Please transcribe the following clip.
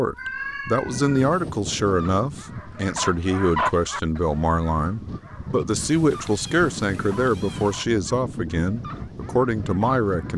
"That was in the article, sure enough," answered he who had questioned Bill Marline. "But the sea witch will scarce anchor there before she is off again, according to my reckoning."